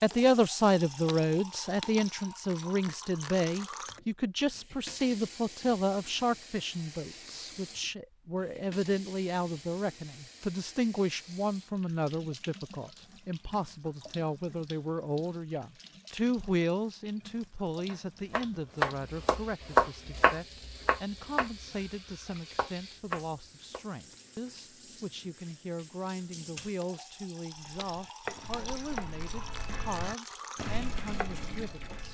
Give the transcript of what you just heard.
At the other side of the roads, at the entrance of Ringstead Bay, you could just perceive the flotilla of shark fishing boats, which were evidently out of the reckoning. To distinguish one from another was difficult. Impossible to tell whether they were old or young. 2 wheels in 2 pulleys at the end of the rudder corrected this defect, and compensated to some extent for the loss of strength, which you can hear grinding the wheels 2 leagues off, are illuminated, carved, and hung with rivets.